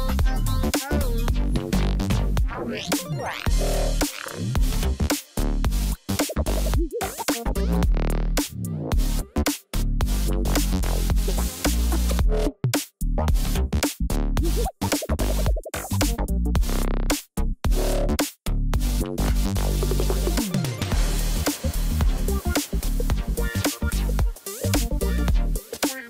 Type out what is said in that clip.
(no speech)